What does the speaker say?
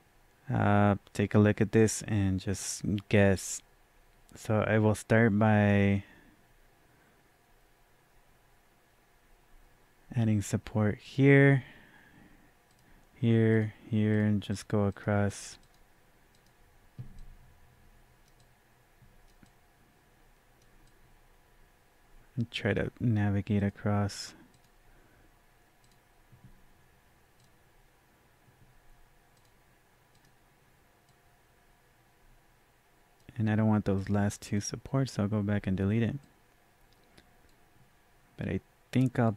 take a look at this and just guess. So I will start by adding support here, here, here, and just go across. And try to navigate across. And I don't want those last two supports, so I'll go back and delete it. But I think I'll